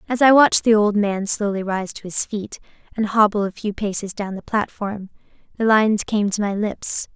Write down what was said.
As I watched the old man slowly rise to his feet and hobble a few paces down the platform, the lines came to my lips,